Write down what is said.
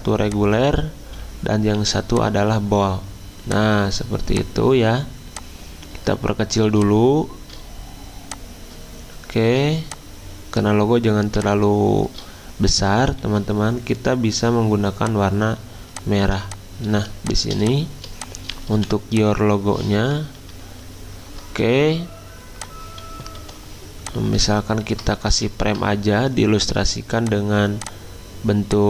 satu reguler dan yang satu adalah bold. Nah, seperti itu ya. Kita perkecil dulu. Oke. Karena logo jangan terlalu besar, teman-teman. Kita bisa menggunakan warna merah. Nah, di sini untuk your logonya. Oke. Misalkan kita kasih frame aja, diilustrasikan dengan bentuk